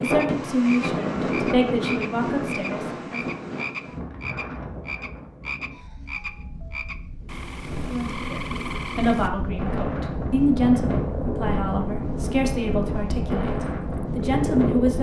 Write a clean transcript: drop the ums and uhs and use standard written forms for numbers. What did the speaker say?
Simulation to beg that she would walk upstairs. And a bottle green coat. "Being the gentleman," replied Oliver, scarcely able to articulate. "The gentleman who was